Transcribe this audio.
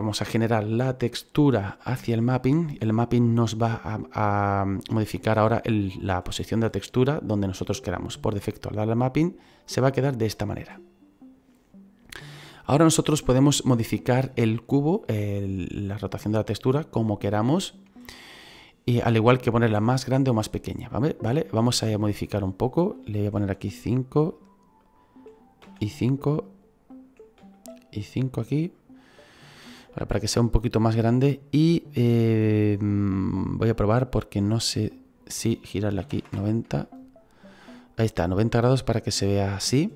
Vamos a generar la textura hacia el mapping. El mapping nos va a modificar ahora la posición de la textura donde nosotros queramos. Por defecto, al darle al mapping, se va a quedar de esta manera. Ahora nosotros podemos modificar el cubo, la rotación de la textura, como queramos. Y al igual que ponerla más grande o más pequeña. ¿Vale? Vamos a modificar un poco. Le voy a poner aquí 5 y 5 y 5 aquí. Para que sea un poquito más grande y voy a probar porque no sé si girarle aquí 90. Ahí está, 90 grados para que se vea así.